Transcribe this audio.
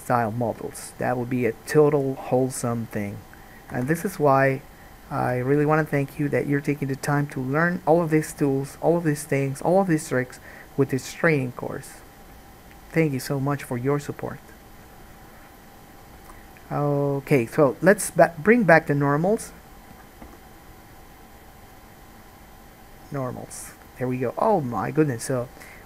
style models. That would be a total wholesome thing. And this is why I really want to thank you that you're taking the time to learn all of these tools, all of these things, all of these tricks with this training course. Thank you so much for your support. Okay, so let's bring back the normals. Normals. There we go. Oh my goodness. So